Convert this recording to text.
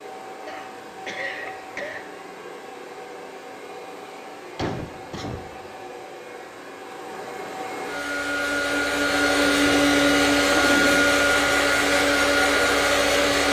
(no speech)